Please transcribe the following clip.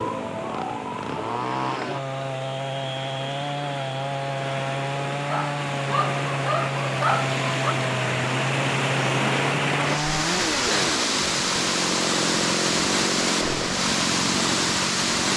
(no speech)